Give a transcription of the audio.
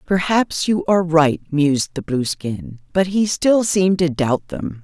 "Perhaps you are right," mused the Blueskin, but he still seemed to doubt them.